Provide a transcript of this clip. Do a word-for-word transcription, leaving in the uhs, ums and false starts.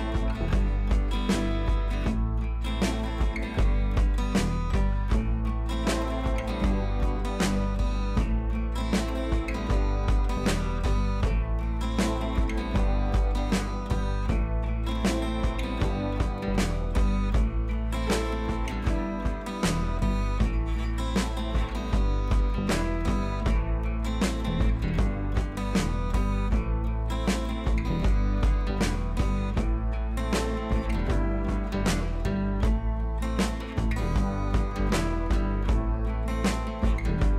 (no speech)